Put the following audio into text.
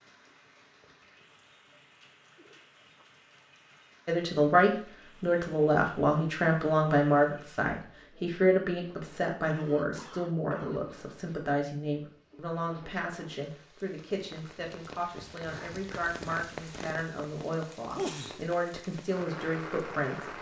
Neither to the right nor to the left while he tramped along by Margaret's side. He feared being upset by her words, still more the looks of sympathizing neighbours. He moved along the passage and through the kitchen, stepping cautiously on every dark marking and pattern of the oilcloth, in order to conceal his dirty footprints.